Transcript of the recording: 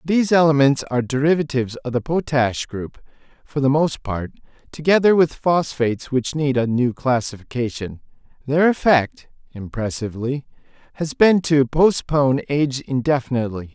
These elements are derivatives of the potash group, for the most part, together with phosphates which need a new classification. Their effect, impressively, has been to postpone age indefinitely.